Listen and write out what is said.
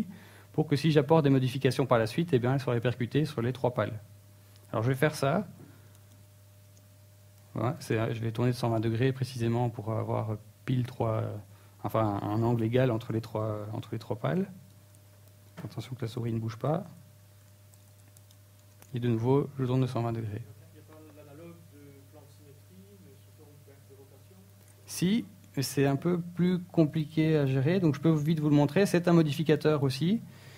pour que si j'apporte des modifications par la suite, eh bien, elles soient répercutées sur les 3 pales. Alors je vais faire ça. Voilà, je vais tourner de 120 degrés précisément pour avoir pile un angle égal entre les 3 pales. Attention que la souris ne bouge pas. Et de nouveau, je tourne de 120 degrés. Il n'y a pas l'analogue de plan de symétrie, mais sous forme de rotation? Si, mais c'est un peu plus compliqué à gérer, donc je peux vite vous le montrer. C'est un modificateur aussi.